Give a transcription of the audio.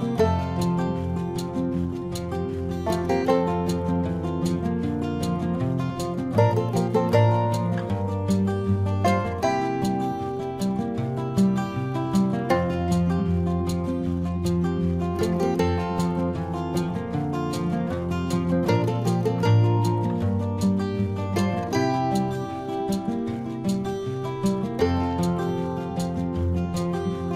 (no speech)